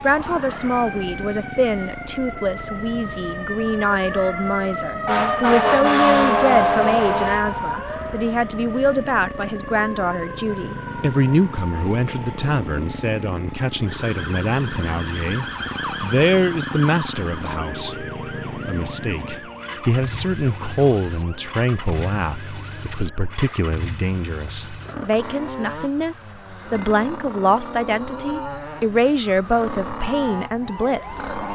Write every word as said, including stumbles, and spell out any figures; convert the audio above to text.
Grandfather Smallweed was a thin, toothless, wheezy, green-eyed old miser, who was so nearly dead from age and asthma that he had to be wheeled about by his granddaughter, Judy. Every newcomer who entered the tavern said, on catching sight of Madame Thénardier, "There is the master of the house." A mistake. He had a certain cold and tranquil laugh, which was particularly dangerous. Vacant nothingness, the blank of lost identity, erasure both of pain and bliss.